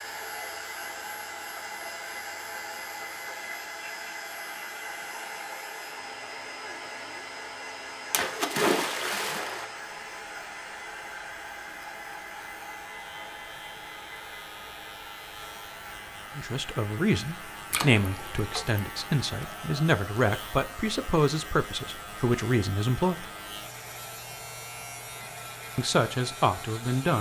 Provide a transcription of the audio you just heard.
Interest of reason, namely, to extend its insight, is never direct, but presupposes purposes for which reason is employed, such as ought to have been done